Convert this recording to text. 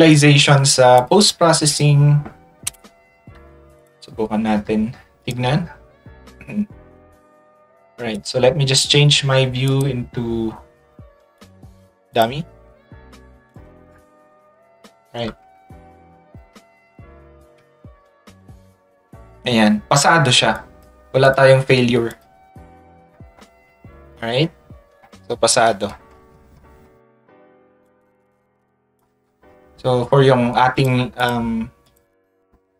visualization sa post-processing. Subukan natin tignan. Right, so let me just change my view into dummy. Right. Ayan, pasado siya. Wala tayong failure. Alright? So, pasado. So, for yung ating